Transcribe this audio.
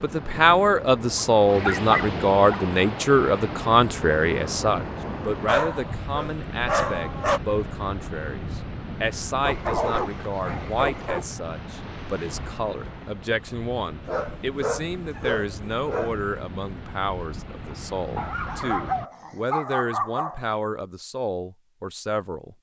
But the power of the soul does not regard the nature of the contrary as such, but rather the common aspect of both contraries, as sight does not regard white as such, but as color. Objection 1. It would seem that there is no order among the powers of the soul. 2. Whether there is one power of the soul, or several.